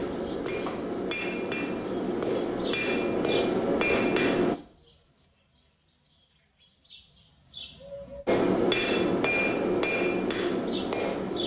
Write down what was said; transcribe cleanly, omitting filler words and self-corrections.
(no speech)